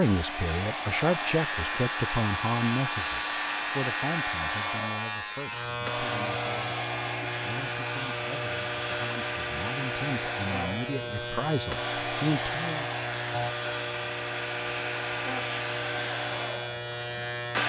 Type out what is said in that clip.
During this period, a sharp check was put upon Han messages, for the phone plant had been one of the first to be put in operation, and it became evident that the Hans did not intend an immediate reprisal. The entire